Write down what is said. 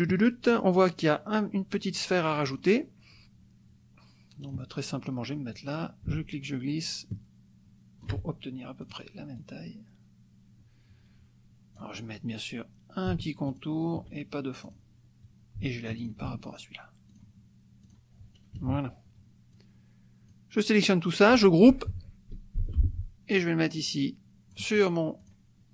On voit qu'il y a une petite sphère à rajouter. Donc bah, très simplement, je vais me mettre là, je clique, je glisse, pour obtenir à peu près la même taille. Alors je vais mettre bien sûr un petit contour et pas de fond. Et je l'aligne par rapport à celui-là. Voilà. Je sélectionne tout ça, je groupe, et je vais le mettre ici sur mon